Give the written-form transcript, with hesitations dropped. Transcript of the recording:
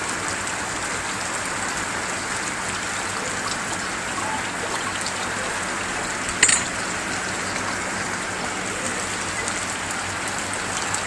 (no speech)